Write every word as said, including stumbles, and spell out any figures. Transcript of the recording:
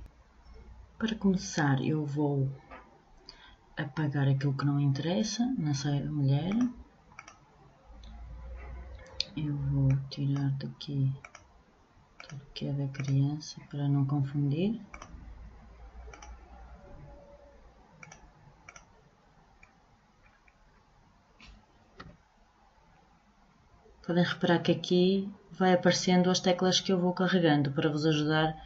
Para começar, eu vou apagar aquilo que não interessa na saia da mulher. Eu vou tirar daqui tudo que é da criança para não confundir. Podem reparar que aqui vai aparecendo as teclas que eu vou carregando para vos ajudar